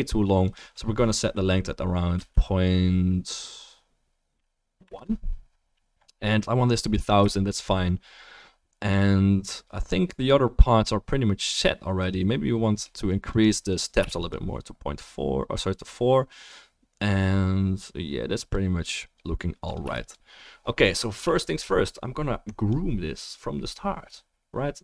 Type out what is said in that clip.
too long. So we're going to set the length at around 0.1. And I want this to be 1000, that's fine. And I think the other parts are pretty much set already. Maybe we want to increase the steps a little bit more to 0.4, or sorry, to 4. And yeah, that's pretty much looking all right. Okay, so first things first, I'm gonna groom this from the start, right?